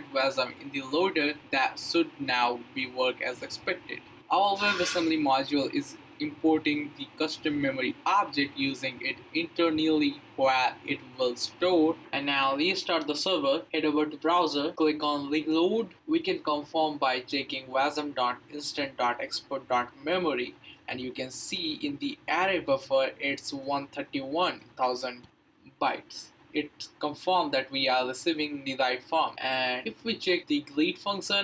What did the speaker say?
WASM in the loader that should now be work as expected. Our WebAssembly module is importing the custom memory object using it internally where it will store. And now restart the server, head over to browser, click on reload. We can confirm by checking wasm.instant.export.memory, and you can see in the array buffer it's 131,000 bytes. It confirmed that we are receiving the right form. And if we check the greet function,